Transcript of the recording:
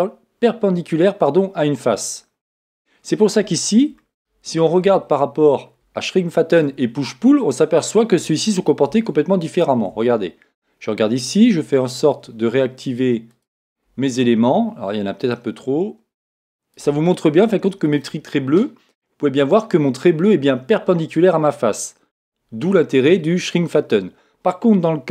perpendiculaire à une face. C'est pour ça qu'ici, si on regarde par rapport à Shrinkfatten et Push-Pull, on s'aperçoit que ceux-ci sont comportés complètement différemment. Regardez, je regarde ici, je fais en sorte de réactiver mes éléments. Alors il y en a peut-être un peu trop. Ça vous montre bien, en fin de compte, que mes petits traits bleus, vous pouvez bien voir que mon trait bleu est bien perpendiculaire à ma face. D'où l'intérêt du Shrinkfatten. Par contre, dans le